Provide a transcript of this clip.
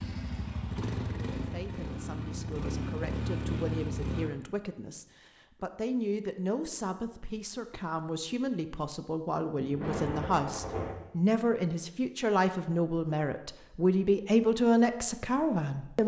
Faith in the Sunday school was a corrective to William's inherent wickedness, but they knew that no Sabbath peace or calm was humanly possible while William was in the house. Never in his future life of noble merit would he be able to annex a caravan.